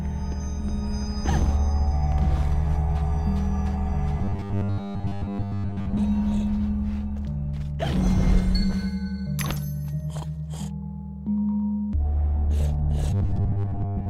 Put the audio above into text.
(no speech)